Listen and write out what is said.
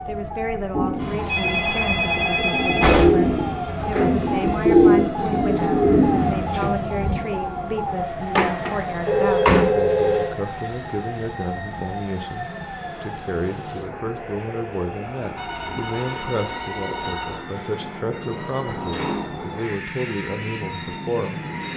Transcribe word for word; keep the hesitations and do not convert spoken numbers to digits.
There was very little alteration in the appearance of the dismal city, however. There was the same wire blind before the window, the same solitary tree, leafless, in the damp courtyard without. The custom of giving their guns and ammunition to carry to the first woman or boy they met, whom they impressed for that purpose by such threats or promises as they were totally unable to perform.